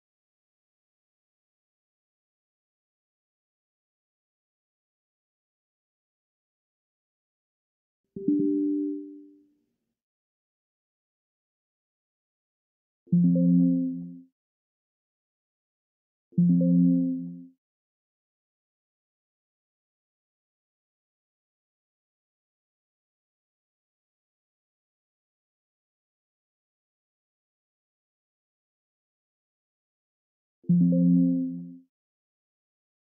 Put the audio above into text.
(no speech)